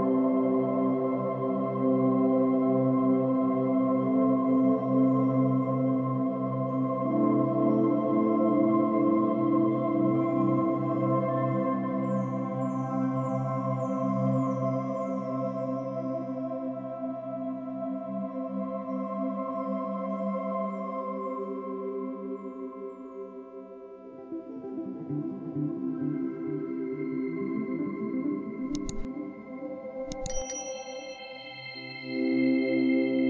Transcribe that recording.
(no speech)